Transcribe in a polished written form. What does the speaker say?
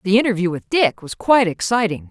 The interview with Dick was quite exciting.